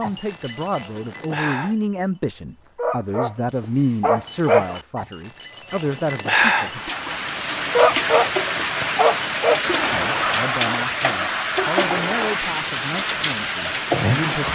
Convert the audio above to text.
Some take the broad road of overweening ambition, others that of mean and servile flattery, others that of the people. Follow the narrow path of night